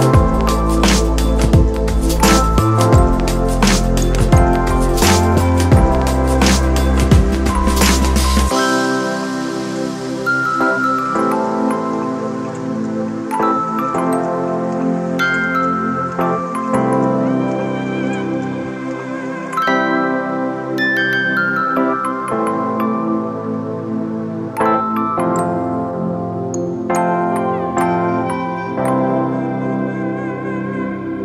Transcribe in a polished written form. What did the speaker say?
(no speech)